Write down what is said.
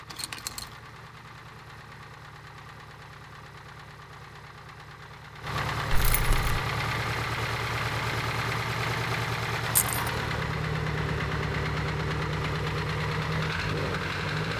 (no speech)